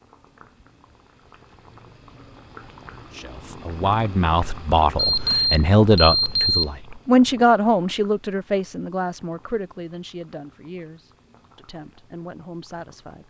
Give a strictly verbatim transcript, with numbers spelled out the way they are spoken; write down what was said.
shelf a wide-mouthed bottle and held it up to the light. When she got home, she looked at her face in the glass more critically than she had done for years. Attempt and went home satisfied.